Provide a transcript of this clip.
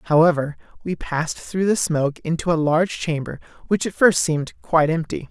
However, we passed through the smoke into a large chamber which at first seemed quite empty.